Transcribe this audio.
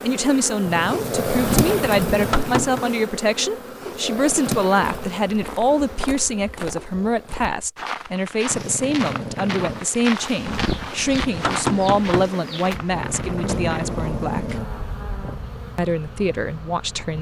And you tell me so now, to prove to me that I'd better put myself under your protection? She burst into a laugh that had in it all the piercing echoes of her Murat past, and her face at the same moment underwent the same change, shrinking to a small, malevolent white mask in which the eyes burned black. I met her in the theater and watched her in